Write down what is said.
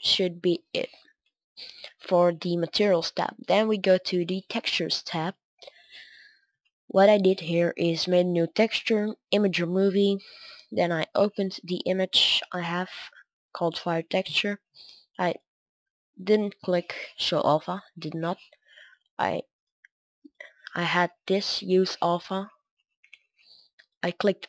should be it for the materials tab. Then we go to the textures tab. What I did here is made a new texture, image movie. Then I opened the image I have called fire texture. I didn't click show alpha, did not. I had this use alpha. I clicked